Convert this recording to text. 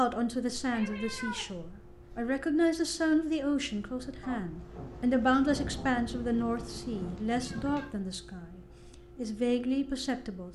out onto the sands of the seashore. I recognized the sound of the ocean close at hand, and the boundless expanse of the North Sea, less dark than the sky, is vaguely perceptible